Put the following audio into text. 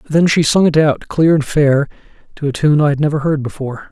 Then she sung it out, clear and fair, to a tune I had never heard before.